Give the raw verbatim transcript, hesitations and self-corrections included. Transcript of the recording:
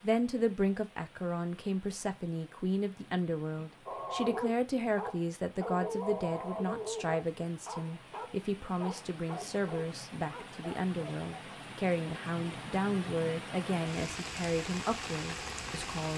Then to the brink of Acheron came Persephone, queen of the underworld. She declared to Heracles that the gods of the dead would not strive against him if he promised to bring Cerberus back to the underworld. Carrying the hound downward again as he carried him upward was called